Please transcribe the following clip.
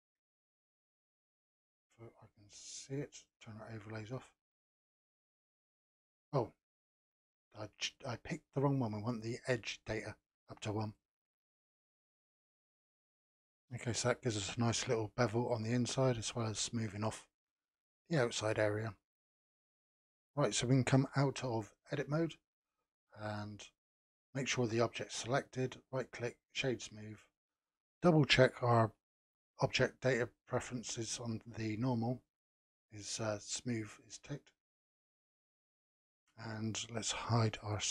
so I can see it. Turn our overlays off. Oh, I picked the wrong one. We want the edge data up to 1. Okay, so that gives us a nice little bevel on the inside as well as smoothing off the outside area. Right, so we can come out of edit mode and make sure the object's selected, right click, shade smooth, double check our object data preferences on the normal is smooth is ticked, and let's hide our